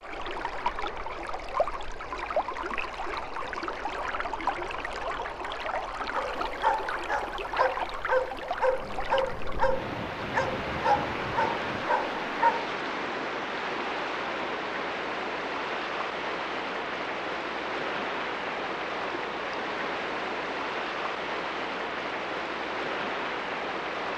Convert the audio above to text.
(no speech)